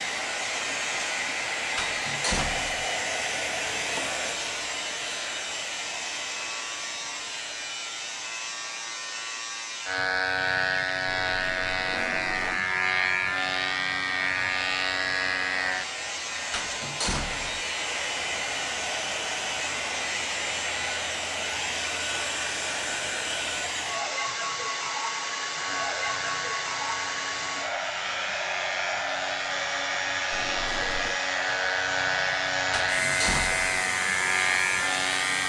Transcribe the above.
(no speech)